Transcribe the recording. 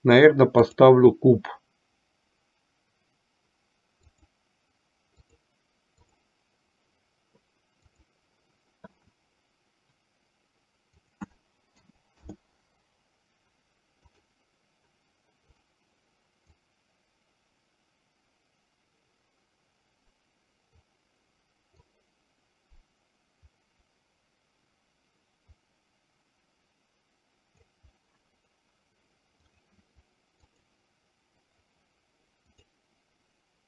Наверное, поставлю куб.